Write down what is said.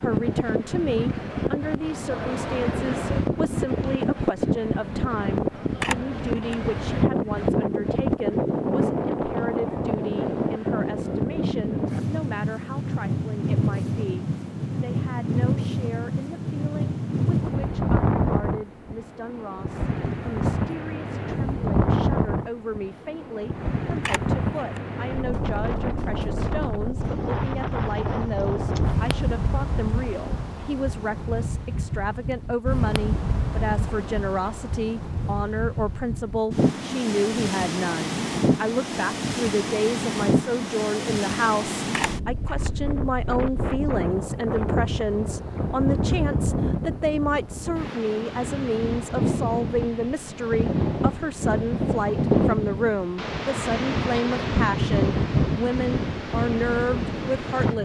Her return to me under these circumstances was simply a question of time. The new duty which she had once undertaken was an imperative duty in her estimation, no matter how trifling it might be. They had no share in the feeling with which I regarded Miss Dunross. A mysterious trembling shuddered over me faintly from head to foot. I am no judge of precious stones, but looking at the light in those, I should have thought them real. He was reckless, extravagant over money, but as for generosity, honor, or principle, she knew he had none. I looked back through the days of my sojourn in the house. I questioned my own feelings and impressions on the chance that they might serve me as a means of solving the mystery of her sudden flight from the room. The sudden flame of passion. Women are nerved with heartlessness.